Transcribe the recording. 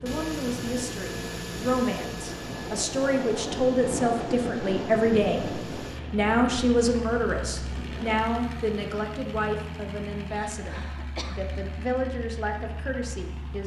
The Woman was mystery, romance, a story which told itself differently every day. Now she was a murderess, now the neglected wife of an ambassador, that the villagers' lack of courtesy is